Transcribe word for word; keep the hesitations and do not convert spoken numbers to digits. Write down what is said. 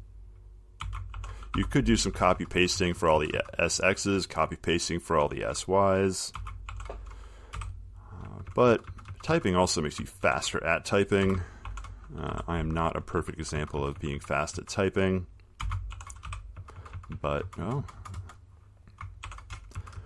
You could do some copy pasting for all the S X's, copy pasting for all the S Y's. Uh, but typing also makes you faster at typing. Uh, I am not a perfect example of being fast at typing. But, well,